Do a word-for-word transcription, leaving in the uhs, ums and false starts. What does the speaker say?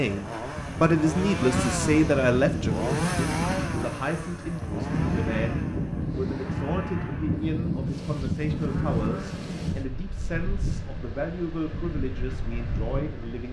But it is needless to say that I left Jacob with a heightened interest in the man, with an exalted opinion of his conversational powers, and a deep sense of the valuable privileges we enjoy in living